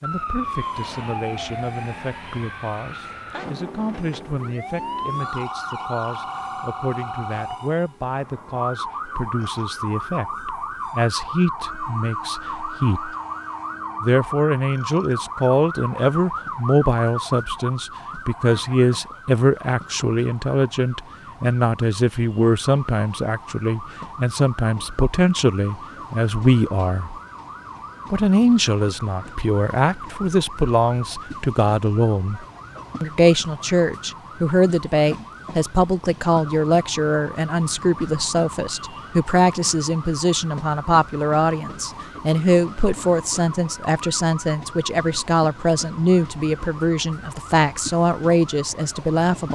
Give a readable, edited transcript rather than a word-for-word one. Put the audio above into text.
and the perfect assimilation of an effect to a cause is accomplished when the effect imitates the cause according to that whereby the cause produces the effect, as heat makes heat. Therefore an angel is called an ever-mobile substance, because he is ever actually intelligent, and not as if he were sometimes actually and sometimes potentially, as we are. But an angel is not pure act, for this belongs to God alone. The Congregational Church, who heard the debate, has publicly called your lecturer an unscrupulous sophist, who practices imposition upon a popular audience, and who put forth sentence after sentence which every scholar present knew to be a perversion of the facts so outrageous as to be laughable.